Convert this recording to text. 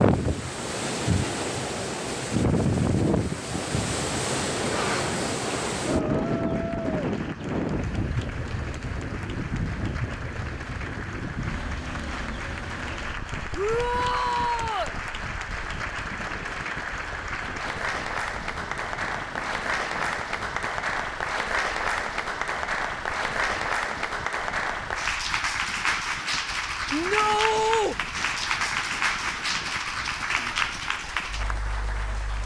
No!